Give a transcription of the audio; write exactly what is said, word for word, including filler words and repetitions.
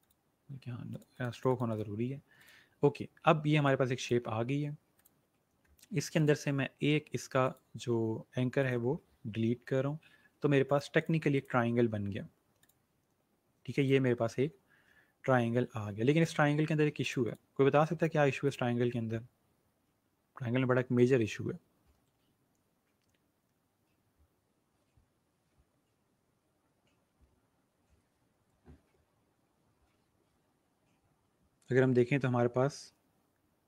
यहाँ स्ट्रोक होना ज़रूरी है। ओके, अब ये हमारे पास एक शेप आ गई है। इसके अंदर से मैं एक इसका जो एंकर है वो डिलीट कर रहा हूँ, तो मेरे पास टेक्निकली एक ट्राइंगल बन गया। ठीक है, ये मेरे पास एक ट्राइंगल आ गया। लेकिन इस ट्राइंगल के अंदर एक इशू है। कोई बता सकता है क्या इशू है इस ट्राइंगल के अंदर? ट्राइंगल में बड़ा एक मेजर इशू है। अगर हम देखें तो हमारे पास